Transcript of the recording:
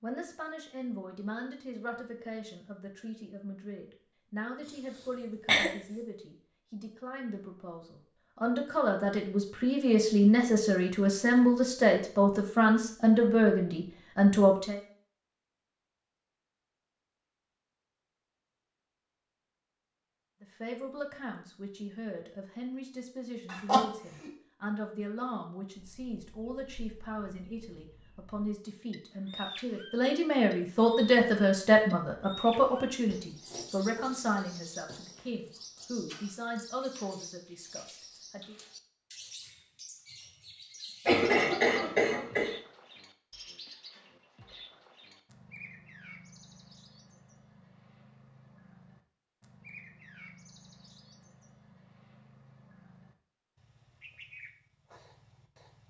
When the Spanish envoy demanded his ratification of the treaty of Madrid, now that he had fully recovered his liberty, he declined the proposal, under color that it was previously necessary to assemble the states both of France and of Burgundy, and to obtain the favorable accounts which he heard of Henry's disposition towards him, and of the alarm which had seized all the chief powers in Italy upon his defeat and captivity. The Lady Mary thought the death of her stepmother a proper opportunity for reconciling herself to the king, who, besides other causes of disgust, had been